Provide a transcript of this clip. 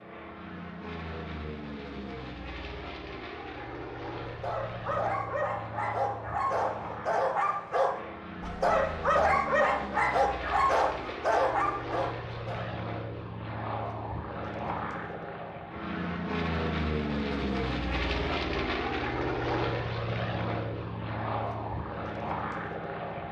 (no speech)